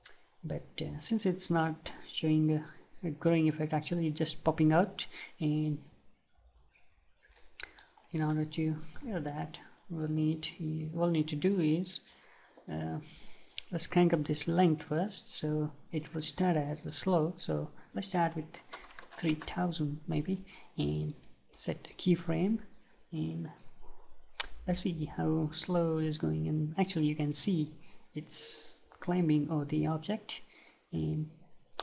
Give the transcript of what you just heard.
but since it's not showing a growing effect, actually it's just popping out, and in order to clear that, we'll need to do is let's crank up this length first, so it will start as a slow. So let's start with 3000 maybe, and set a keyframe, and let's see how slow it is going. And actually you can see it's climbing over the object, and